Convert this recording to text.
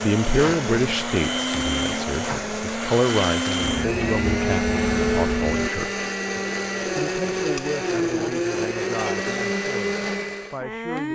The Imperial British States, he answered, with color rising in the Holy Roman Catholic and Apostolic Church. We take your work by assuring